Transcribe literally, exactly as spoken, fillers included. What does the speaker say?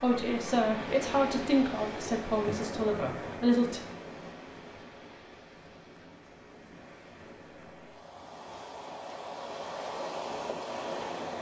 "Oh dear, sir, it's hard to think of," said poor Missus Tulliver, a little t-